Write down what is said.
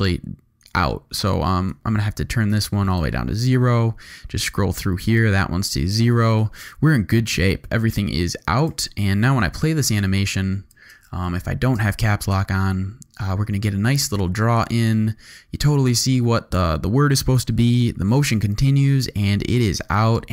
actually out. So I'm gonna have to turn this one all the way down to 0. Just scroll through here. That one stays 0. We're in good shape. Everything is out. And now when I play this animation, if I don't have caps lock on, we're gonna get a nice little draw in. You totally see what the word is supposed to be. The motion continues and it is out.